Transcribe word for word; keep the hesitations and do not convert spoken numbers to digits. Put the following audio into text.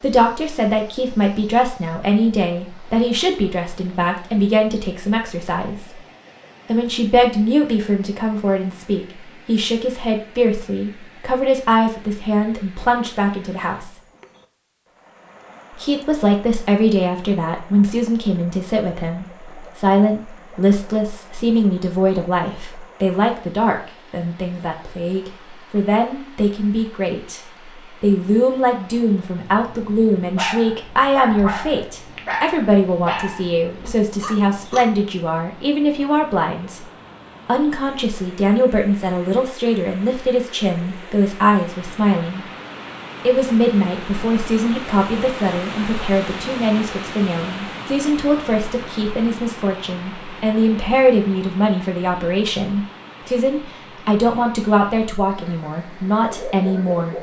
The doctor said that Keith might be dressed now, any day, that he should be dressed, in fact, and begin to take some exercise. And when she begged mutely for him to come forward and speak, he shook his head fiercely, covered his eyes with his hand, and plunged back into the house. Keith was like this every day after that, when Susan came in to sit with him. Silent, listless, seemingly devoid of life. They like the dark, them things that plague, for then they can be great. They loom like doom from out the gloom and shriek, "I am your fate!" Everybody will want to see you, so as to see how splendid you are, even if you are blind. Unconsciously, Daniel Burton sat a little straighter and lifted his chin, though his eyes were smiling. It was midnight before Susan had copied this letter and prepared the two manuscripts for mailing. Susan told first of Keith and his misfortune, and the imperative need of money for the operation. "Susan, I don't want to go out there to walk any more. Not any more.